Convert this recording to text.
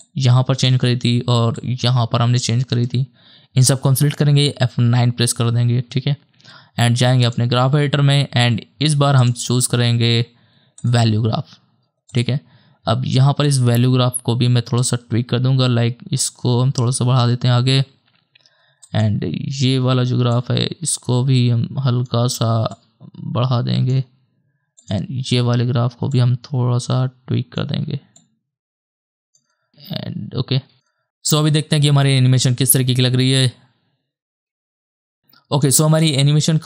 यहाँ पर चेंज करी थी और यहाँ पर हमने चेंज करी थी। इन सब को सिलेक्ट करेंगे, F9 प्रेस कर देंगे, ठीक है। एंड जाएंगे अपने ग्राफ एडिटर में एंड इस बार हम चूज़ करेंगे वैल्यू ग्राफ, ठीक है। अब यहाँ पर इस वैल्यू ग्राफ को भी मैं थोड़ा सा ट्विक कर दूंगा, लाइक इसको हम थोड़ा सा बढ़ा देते हैं आगे। एंड ये वाला जो ग्राफ है इसको भी हम हल्का सा बढ़ा देंगे एंड ये वाले ग्राफ को भी हम थोड़ा सा ट्विक कर देंगे एंड ओके। सो अभी देखते हैं कि हमारी एनिमेशन किस तरीके की लग रही है। ओके, सो हमारी एनिमेशन